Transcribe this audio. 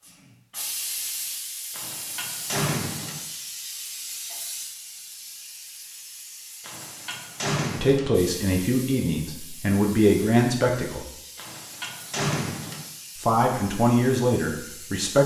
Take place in a few evenings and would be a grand spectacle. 5 and 20 years later, respect